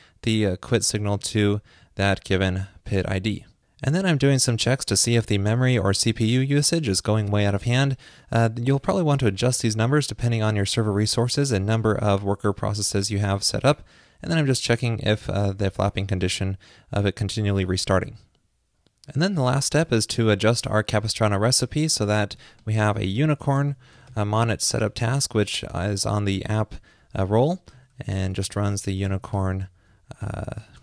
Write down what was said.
the quit signal to that given PID ID. And then I'm doing some checks to see if the memory or CPU usage is going way out of hand. You'll probably want to adjust these numbers depending on your server resources and number of worker processes you have set up. And then I'm just checking if the flapping condition of it continually restarting. And then the last step is to adjust our Capistrano recipe so that we have a unicorn Monet setup task, which is on the app role and just runs the unicorn